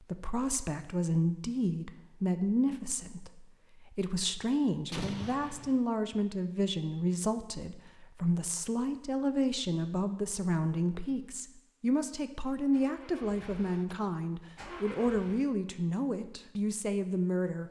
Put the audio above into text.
The prospect was indeed magnificent. It was strange that a vast enlargement of vision resulted from the slight elevation above the surrounding peaks. You must take part in the active life of mankind in order really to know it. You say of the murder